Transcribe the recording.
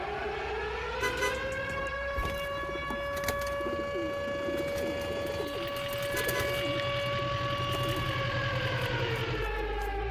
(no speech)